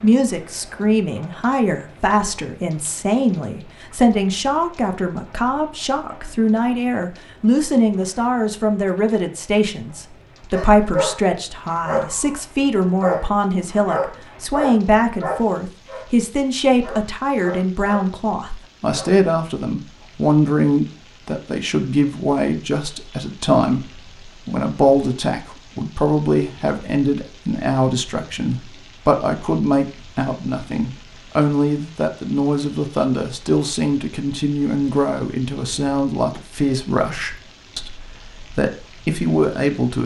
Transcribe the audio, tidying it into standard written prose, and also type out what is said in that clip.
Music screaming higher, faster, insanely, sending shock after macabre shock through night air, loosening the stars from their riveted stations. The piper stretched high, 6 feet or more upon his hillock, swaying back and forth, his thin shape attired in brown cloth. I stared after them, wondering that they should give way just at a time when a bold attack would probably have ended in our destruction. But I could make out nothing, only that the noise of the thunder still seemed to continue and grow into a sound like a fierce rush, that if he were able to